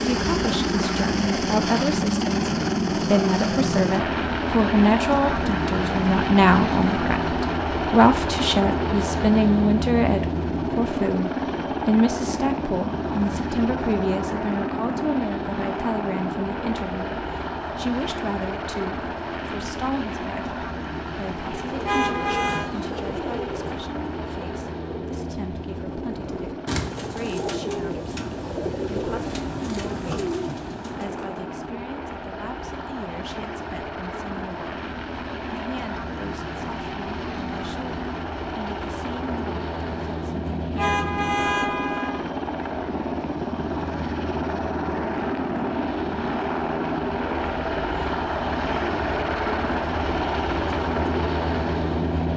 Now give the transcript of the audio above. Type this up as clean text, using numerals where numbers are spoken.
He accomplished this journey without other assistance than that of her servant, for her natural protectors were not now on the ground. Ralph Touchet was spending the winter at Corfu, and Mrs. Stackpole, in the September previous, had been recalled to America by a telegram from the Interview. She wished rather to forestall his arrival by a process of intuition, and to judge by the expression of her face, this attempt gave her plenty to do. Brave she found herself, in positively more ways, as by the experience of the lapse of the years she had spent in seeing the world. A hand closed softly upon his shoulder, and at the same moment he felt something airy